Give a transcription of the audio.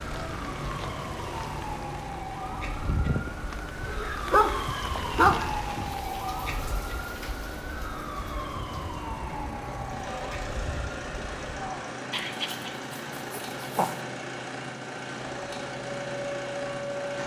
(no speech)